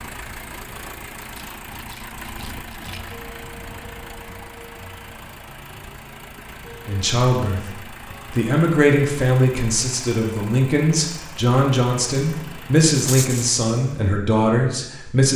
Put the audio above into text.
In childbirth, the emigrating family consisted of the Lincolns, John Johnston, Mrs. Lincoln's son and her daughters, Mrs.